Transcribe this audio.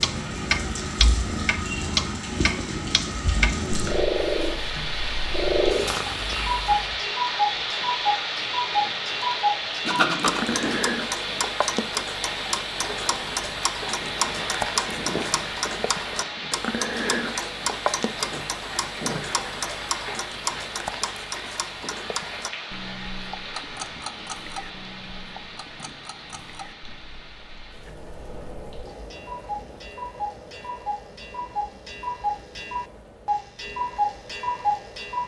(no speech)